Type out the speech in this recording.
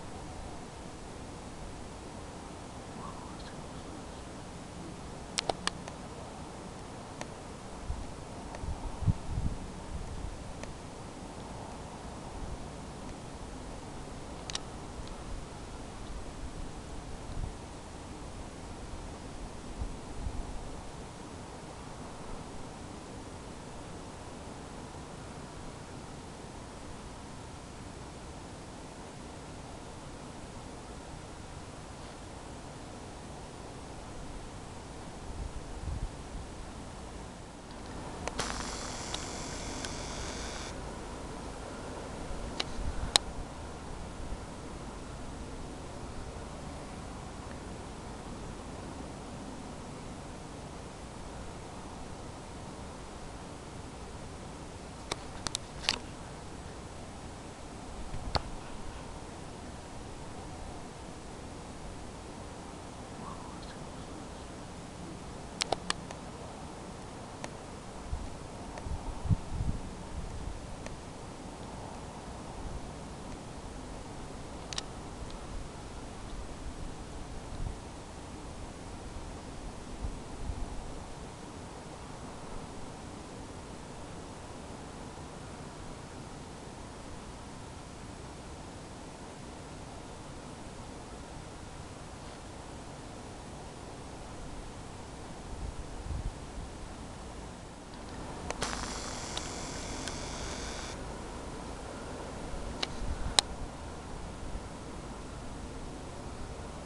(no speech)